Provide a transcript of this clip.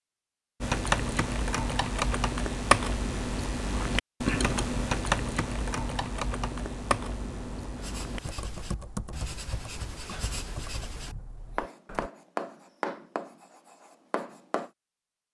(no speech)